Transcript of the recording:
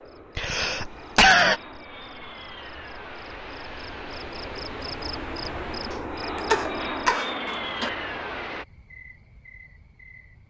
(no speech)